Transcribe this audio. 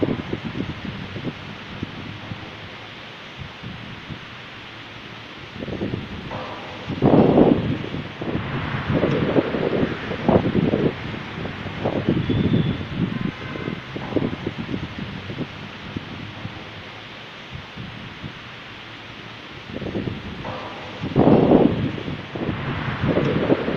(no speech)